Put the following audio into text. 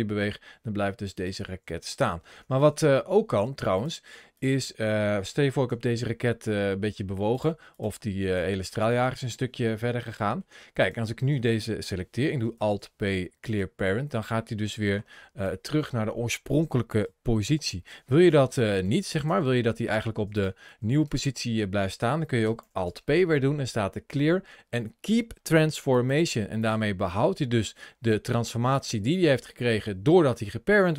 beweeg, dan blijft dus deze raket staan. Maar wat ook kan trouwens, is, stel je voor ik heb deze raket een beetje bewogen, of die hele straaljager is een stukje verder gegaan. Kijk, als ik nu deze selecteer, ik doe Alt-P Clear Parent, dan gaat hij dus weer terug naar de oorspronkelijke positie. Wil je dat niet, zeg maar, wil je dat hij eigenlijk op de nieuwe positie blijft staan, dan kun je ook Alt-P weer doen en staat er Clear en Keep Transformation. En daarmee behoudt hij dus de transformatie die hij heeft gekregen doordat hij geparent